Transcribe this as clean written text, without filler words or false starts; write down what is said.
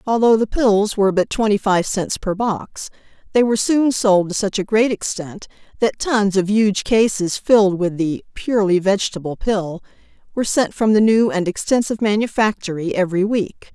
Although the pills were but 25 cents per box, they were soon sold to such a great extent that tons of huge cases filled with the purely vegetable pill were sent from the new and extensive manufactory every week.